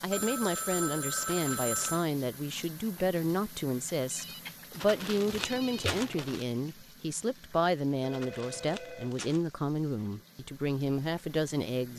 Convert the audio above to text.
I had made my friend understand by a sign that we should do better not to insist, but being determined to enter the inn, he slipped by the man on the doorstep and was in the common room to bring him 6 eggs